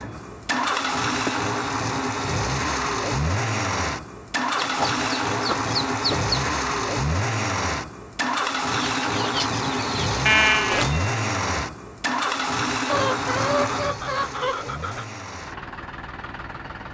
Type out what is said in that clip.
(no speech)